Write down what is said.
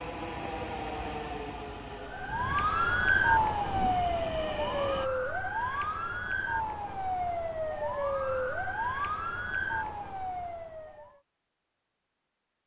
(no speech)